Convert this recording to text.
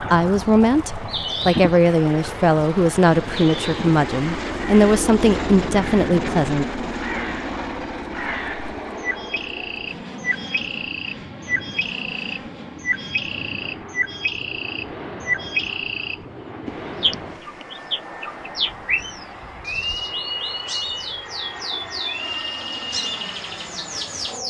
I was romantic, like every other youngish fellow who is not a premature curmudgeon, and there was something indefinitely pleasant.